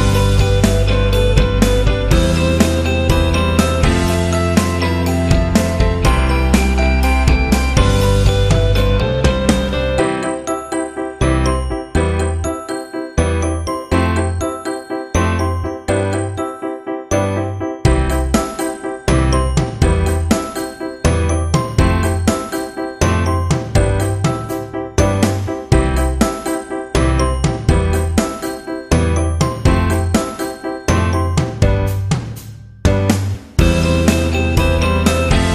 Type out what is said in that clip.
(no speech)